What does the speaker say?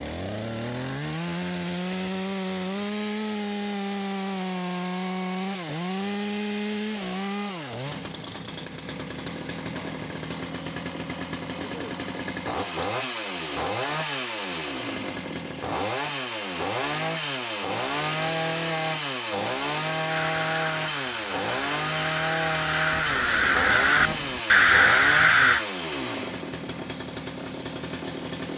(no speech)